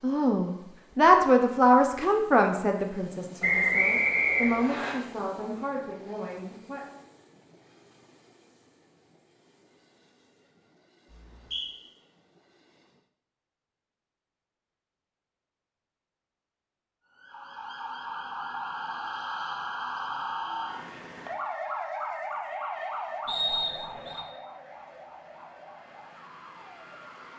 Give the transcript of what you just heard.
Oh, that's where the flowers come from, said the princess to herself, the moment she saw them, hardly knowing what.